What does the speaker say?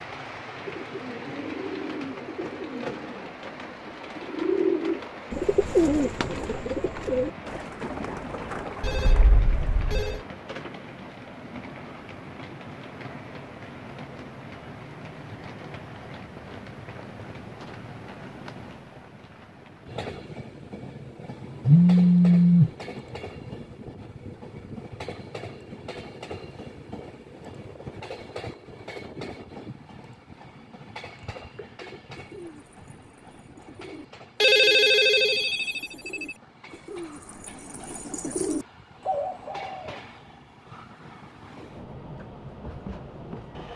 (no speech)